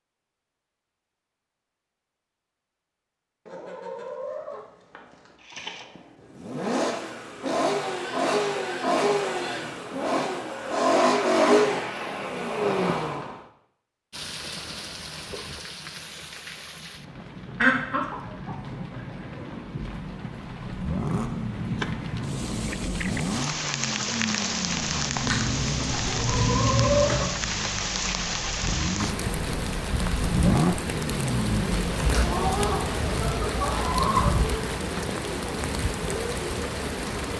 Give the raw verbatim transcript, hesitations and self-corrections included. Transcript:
(no speech)